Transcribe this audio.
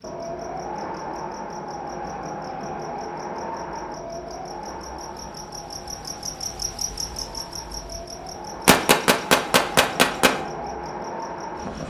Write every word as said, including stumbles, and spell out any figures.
(no speech)